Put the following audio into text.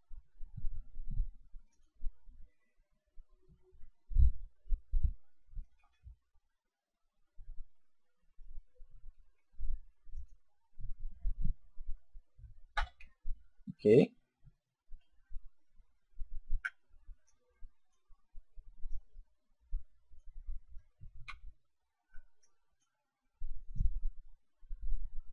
Oke.